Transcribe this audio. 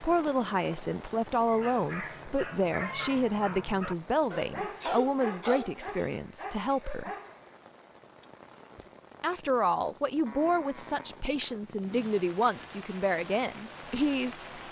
Poor little Hyacinth, left all alone, but there she had had the Countess Belvane, a woman of great experience, to help her. After all, what you bore with such patience and dignity once, you can bear again. He's